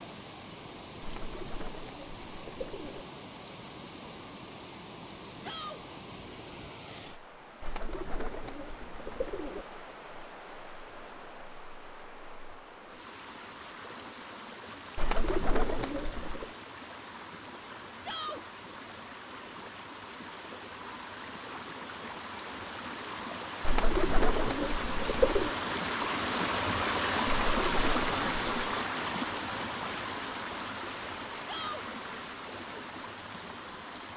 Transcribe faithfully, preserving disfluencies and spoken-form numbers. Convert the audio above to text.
(no speech)